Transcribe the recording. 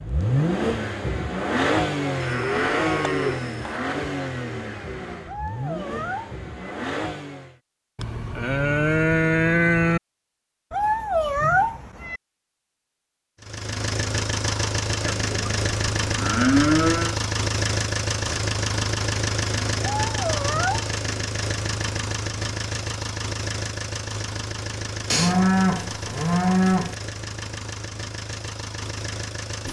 (no speech)